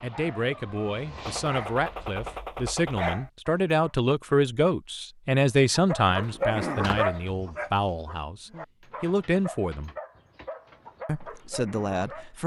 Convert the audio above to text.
At daybreak, a boy, the son of Ratcliffe, the signalman, started out to look for his goats, and as they sometimes passed the night in the old fowl house, he looked in for them. "Said the lad,